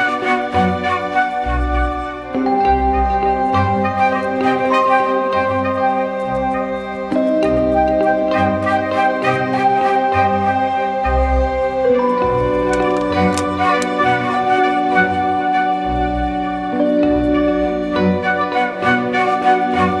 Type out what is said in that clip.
(no speech)